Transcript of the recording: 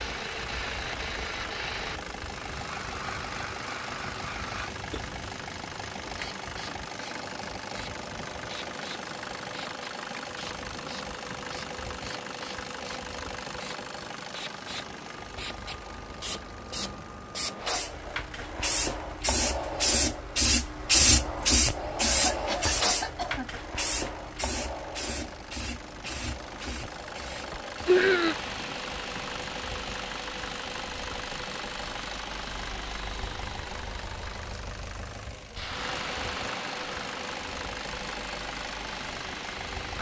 (no speech)